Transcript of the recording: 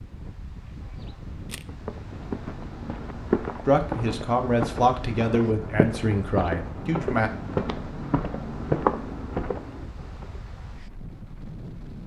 Struck, his comrades flocked together with answering cry. Huge